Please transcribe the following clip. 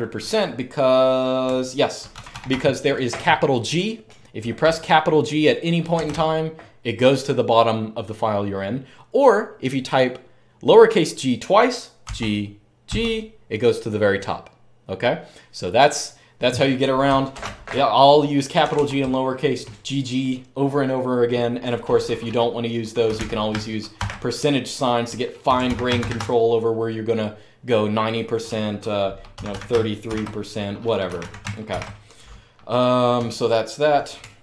100% because, yes, because there is capital G. If you press capital G at any point in time, it goes to the bottom of the file you're in. Or if you type lowercase g twice, G, G, it goes to the very top. Okay, so that's how you get around. Yeah, I'll use capital G and lowercase GG over and over again. And of course, if you don't want to use those, you can always use percentage signs to get fine-grained control over where you're gonna go 90%, 33%, whatever. Okay, so that's that.